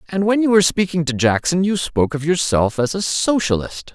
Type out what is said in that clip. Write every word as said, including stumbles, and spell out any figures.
And when you were speaking to Jackson, you spoke of yourself as a socialist.